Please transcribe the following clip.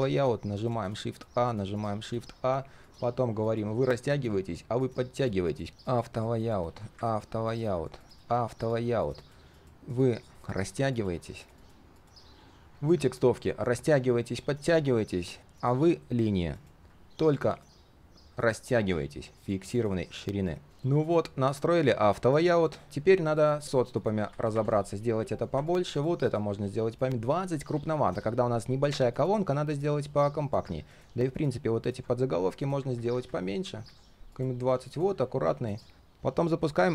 Layout, нажимаем Shift-A, нажимаем Shift-A, потом говорим, вы растягиваетесь, а вы подтягиваетесь. Автолайаут, автолайаут, автолайаут. Вы растягиваетесь. Вы текстовки растягиваетесь, подтягиваетесь, а вы линии только растягиваетесь фиксированной ширины. Ну вот, настроили автолайаут. Теперь надо с отступами разобраться, сделать это побольше. Вот это можно сделать по 20, крупновато. Когда у нас небольшая колонка, надо сделать покомпактнее. Да и в принципе вот эти подзаголовки можно сделать поменьше. 20, вот, аккуратный. Потом запускаем